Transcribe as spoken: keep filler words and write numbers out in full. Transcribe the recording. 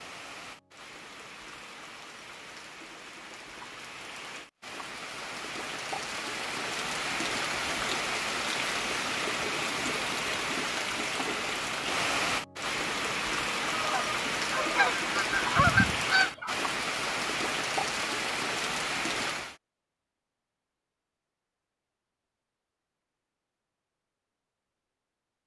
(no speech)